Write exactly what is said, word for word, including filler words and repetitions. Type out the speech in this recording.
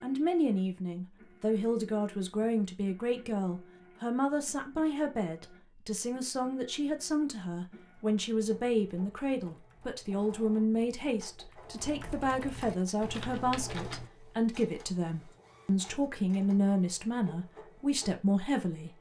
And many an evening, though Hildegard was growing to be a great girl, her mother sat by her bed to sing a song that she had sung to her when she was a babe in the cradle. But the old woman made haste to take the bag of feathers out of her basket and give it to them. And talking in an earnest manner, we step more heavily.